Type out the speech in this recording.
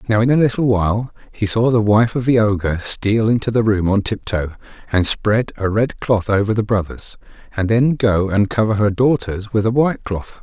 Now in a little while he saw the wife of the ogre steal into the room on tiptoe, and spread a red cloth over the brothers, and then go and cover her daughters with a white cloth.